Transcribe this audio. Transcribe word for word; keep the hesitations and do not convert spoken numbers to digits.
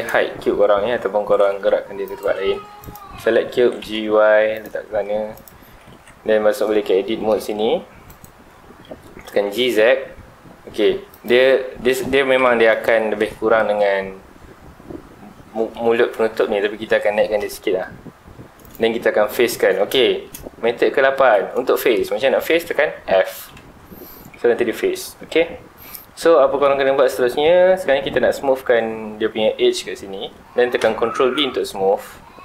height cube korang ya, ataupun korang gerakkan dia ke tempat lain. Select cube, G Y, letak ke sana. Dan masuk boleh ke edit mode sini. Tekan G Z. Okey, dia, dia dia memang dia akan lebih kurang dengan mulut penutup ni, tapi kita akan naikkan dia sikit lah. Dan kita akan face kan. Okey, method ke lapan. Untuk face, macam nak face tekan F. So nanti dia face. Okey. So apa korang kena buat seterusnya, sekarang kita nak smoothkan dia punya edge kat sini. Dan tekan control B untuk smooth.